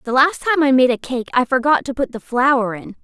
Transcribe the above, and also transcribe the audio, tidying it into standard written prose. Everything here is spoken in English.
The last time I made a cake, I forgot to put the flour in.